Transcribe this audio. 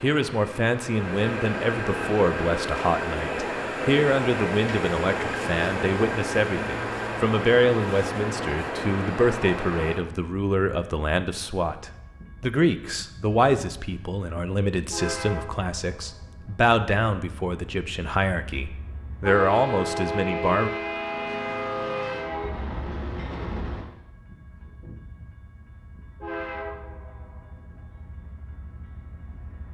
Here is more fancy and wind than ever before blessed a hot night. Here, under the wind of an electric fan, they witness everything, from a burial in Westminster to the birthday parade of the ruler of the land of Swat. The Greeks, the wisest people in our limited system of classics, bowed down before the Egyptian hierarchy. There are almost as many